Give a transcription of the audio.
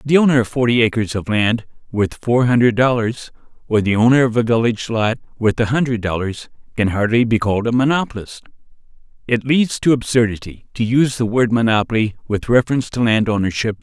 The owner of 40 acres of land worth $400 or the owner of a village lot worth $100 can hardly be called a monopolist. It leads to absurdity to use the word monopoly with reference to land ownership